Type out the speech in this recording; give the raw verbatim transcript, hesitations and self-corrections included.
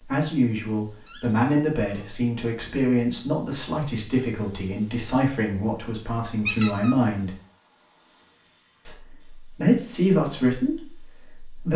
As usual, the man in the bed seemed to experience not the slightest difficulty in deciphering what was passing through my mind. "Let's see what's written.